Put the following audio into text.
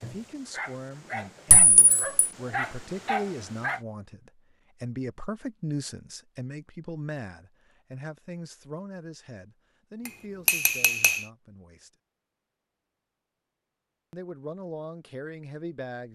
He can squirm in anywhere where he particularly is not wanted, and be a perfect nuisance and make people mad and have things thrown at his head, then he feels his day has not been wasted. They would run along carrying heavy bags